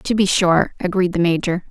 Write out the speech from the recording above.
"To be sure," agreed the Major.